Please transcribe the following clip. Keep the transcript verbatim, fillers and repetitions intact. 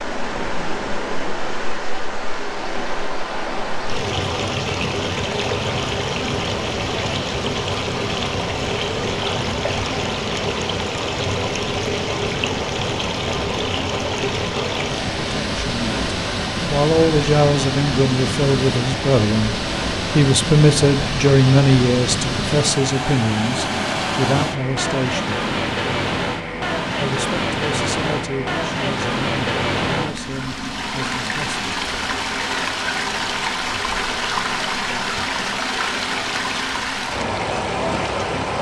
While all the jars of England were filled with his brethren, he was permitted during many years to profess his opinions without molestation. A respectable society of which he was a member allows him as dismissal.